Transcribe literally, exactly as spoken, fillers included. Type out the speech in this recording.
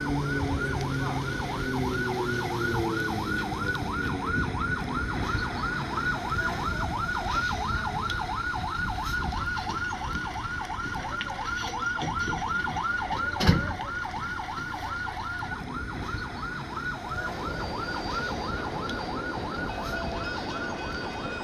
(no speech)